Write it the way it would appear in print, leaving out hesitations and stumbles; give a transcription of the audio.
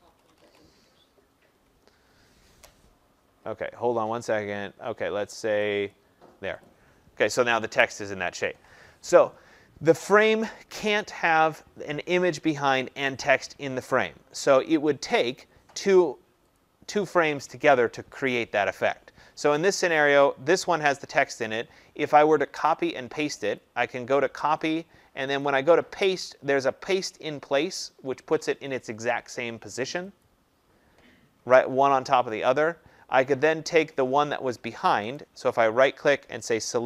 Okay, hold on one second. Okay, let's say there. Okay, so now the text is in that shape. So the frame can't have an image behind and text in the frame. So it would take two frames together to create that effect. So in this scenario, this one has the text in it. If I were to copy and paste it, I can go to copy, and then when I go to paste, there's a paste in place, which puts it in its exact same position, right, one on top of the other. I could then take the one that was behind. So if I right click and say select